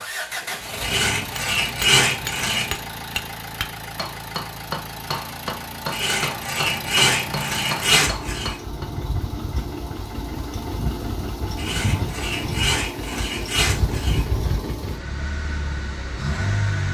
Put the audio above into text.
(no speech)